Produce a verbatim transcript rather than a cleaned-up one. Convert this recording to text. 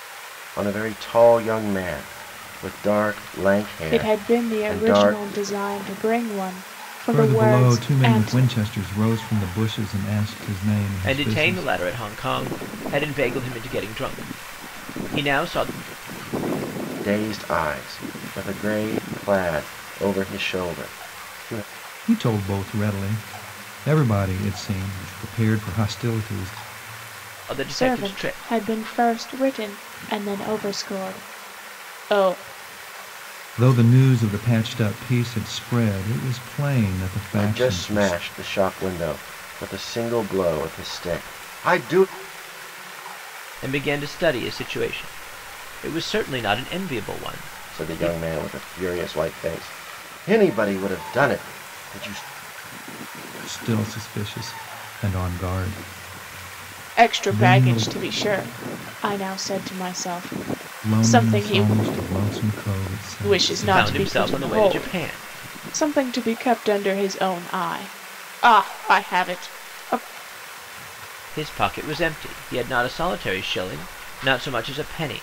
on a very tall young man with dark, lank hair. It had been the original design to bring one. From Further the below, two men with Winchesters rose from the bushes and asked his name and, and detained the latter at Hong Kong, had inveigled him into getting drunk. He now saw dazed eyes, with a gray plaid over his shoulder. He told both readily. Everybody, it seemed, prepared for hostilities. Oh, the detective's trick had been first written and then overscored. Oh. Though the news of the patched-up peace had spread, it was plain that the facts... I just smashed the shop window with a single blow of his stick. I do... And began to study his situation. It was certainly not an enviable one, said the young man with a furious white face. Anybody would have done it. Did you... Still suspicious and on guard. Extra baggage, to be sure, I now said to myself. Something he wishes not to be put in the hole. Something to be kept under his own eye. Ah, I have it. A his pocket was empty. He had not a solitary shilling, not so much as a penny.